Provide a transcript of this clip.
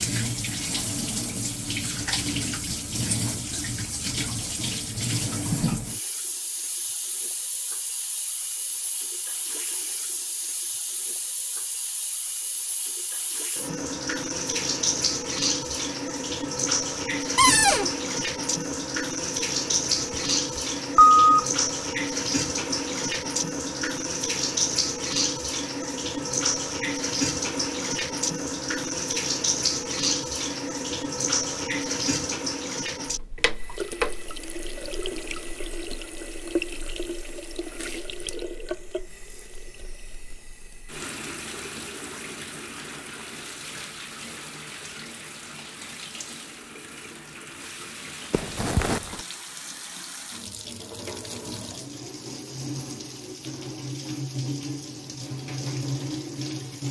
(no speech)